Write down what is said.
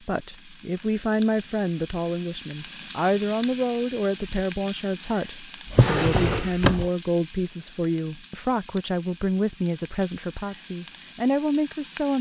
But if we find my friend the tall Englishman either on the road or at the Père Blanchard's hut, there will be 10 more gold pieces for you, a frock which I will bring with me as a present for Patsy, and I will make her sew on